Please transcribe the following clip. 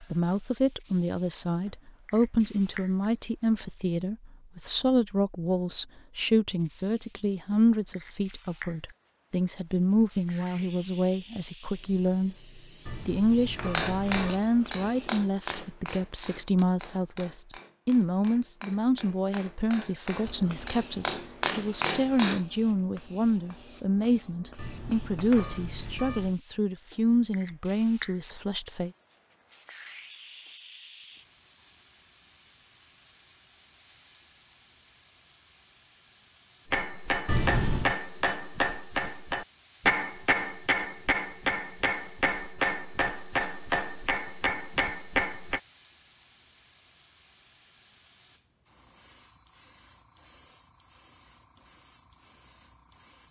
The mouth of it, on the other side, opened into a mighty amphitheater with solid rock walls shooting vertically hundreds of feet upward. Things had been moving while he was away, as he quickly learned. The English were buying lands right and left at the gap 60 miles southwest. In the moment, the mountain boy had apparently forgotten his captors. He was staring at June with wonder, amazement, incredulity struggling through the fumes in his brain to his flushed face.